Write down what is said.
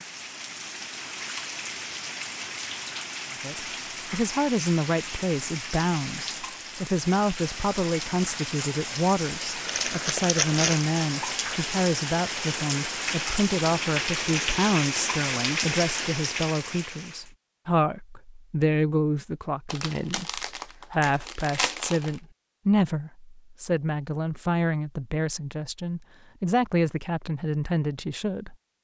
If his heart is in the right place, it bounds. If his mouth is properly constituted, it waters at the sight of another man who carries about with him a printed offer of 50 pounds sterling addressed to his fellow creatures. Hark, there goes the clock again. 7:30. Never, said Magdalen, firing at the bare suggestion, exactly as the captain had intended she should.